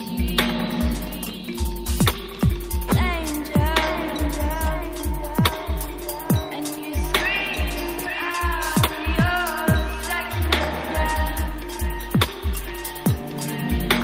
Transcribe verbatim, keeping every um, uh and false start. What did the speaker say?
(no speech)